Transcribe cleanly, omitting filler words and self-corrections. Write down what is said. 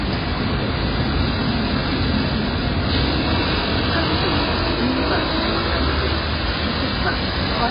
(no speech)